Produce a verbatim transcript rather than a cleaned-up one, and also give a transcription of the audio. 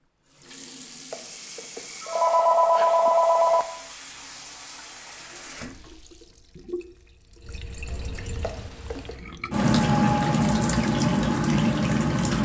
(no speech)